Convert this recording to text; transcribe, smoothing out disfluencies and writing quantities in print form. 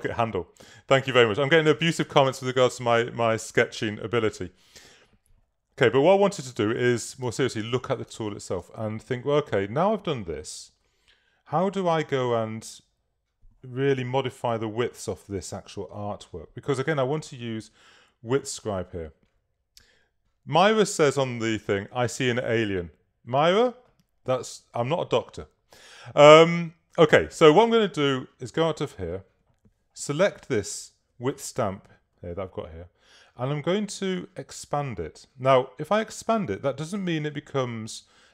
handle. Thank you very much. I'm getting abusive comments with regards to my sketching ability. Okay, but what I wanted to do is more seriously look at the tool itself and think, well, okay, now I've done this, how do I go and really modify the widths of this actual artwork? Because again, I want to use width scribe here. Myra says on the thing, I see an alien. Myra, I'm not a doctor. Okay, so what I'm going to do is go out of here, select this width stamp here that I've got here, and I'm going to expand it. Now, if I expand it, that doesn't mean it becomes